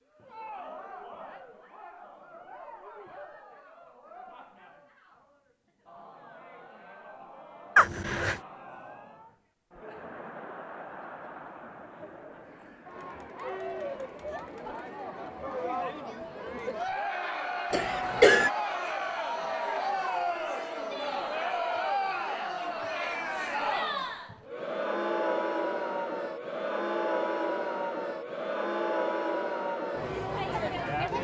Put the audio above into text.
(no speech)